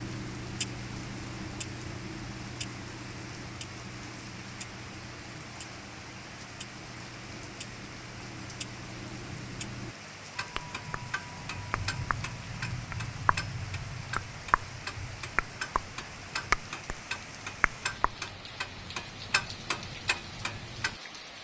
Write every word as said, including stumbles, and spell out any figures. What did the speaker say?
(no speech)